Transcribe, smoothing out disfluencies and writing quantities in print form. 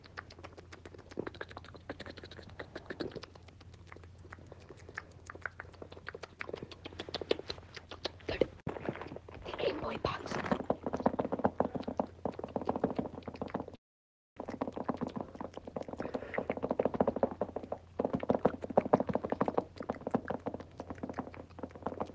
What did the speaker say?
(no speech)